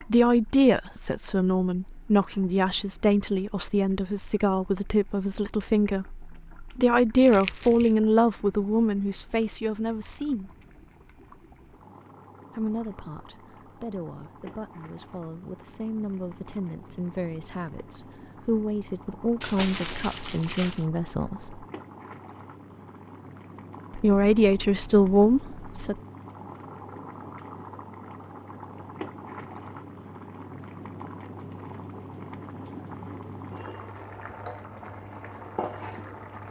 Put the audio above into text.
"The idea," said Sir Norman, knocking the ashes daintily off the end of his cigar with the tip of his little finger. "The idea of falling in love with a woman whose face you have never seen." From another part, Beddoe, the butler, was followed with the same number of attendants in various habits, who waited with all kinds of cups and drinking vessels. "Your radiator is still warm," said